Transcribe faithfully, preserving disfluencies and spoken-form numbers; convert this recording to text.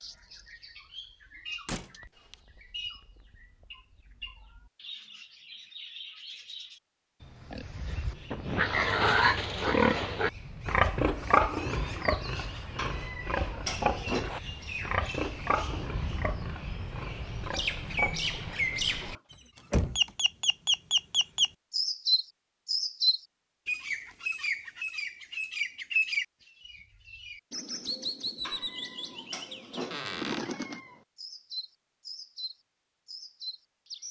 (no speech)